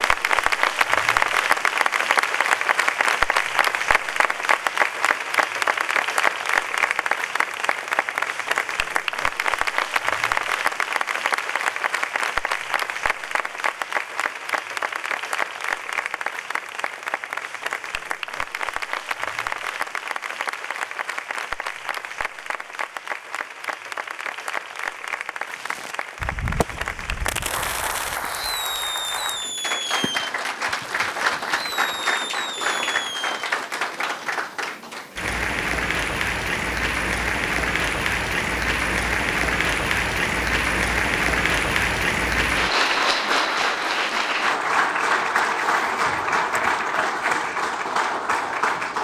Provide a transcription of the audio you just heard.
(no speech)